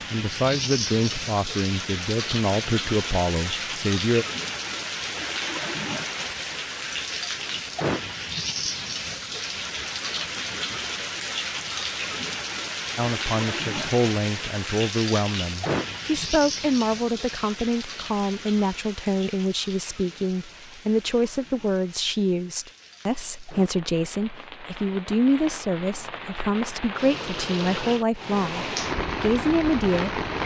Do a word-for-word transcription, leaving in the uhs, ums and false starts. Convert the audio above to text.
And besides the drink offerings, they built an altar to Apollo, savior down upon the ship's whole length and to overwhelm them. He spoke and marveled at the confident, calm, and natural tone in which she was speaking, and the choice of the words she used. "Yes," answered Jason, "if you will do me this service, I promise to be grateful to you my whole life long." Gazing at Medea,